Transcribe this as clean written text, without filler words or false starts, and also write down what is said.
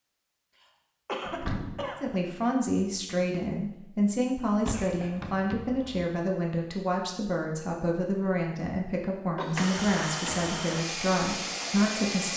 Presently Phronsie strayed in, and seeing Polly studying, climbed up in a chair by the window to watch the birds hop over the veranda and pick up worms in the grass beside the carriage drive. Not to Mrs.